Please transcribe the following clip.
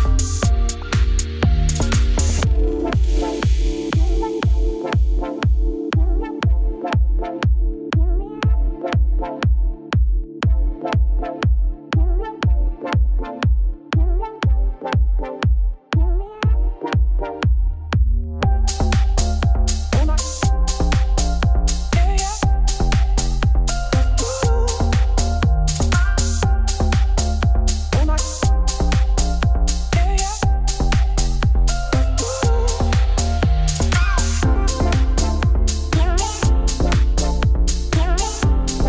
(no speech)